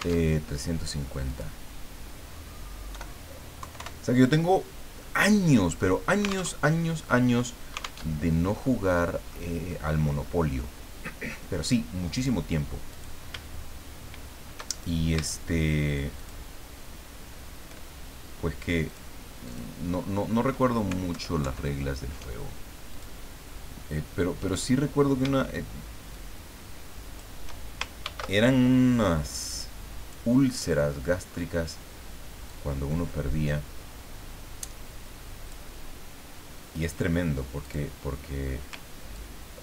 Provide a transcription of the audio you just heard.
350. O sea que yo tengo años, pero años de no jugar al Monopolio. Pero sí, muchísimo tiempo. Y pues que no recuerdo mucho las reglas del juego. Pero sí recuerdo que eran unas úlceras gástricas cuando uno perdía. Y es tremendo porque